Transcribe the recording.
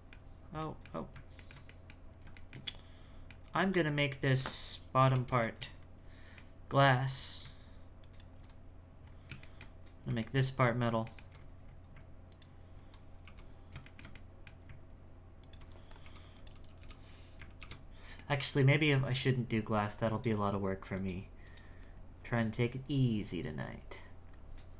Oh. I'm gonna make this bottom part glass. I'm gonna make this part metal. Actually, maybe if I shouldn't do glass, that'll be a lot of work for me. Trying to take it easy tonight.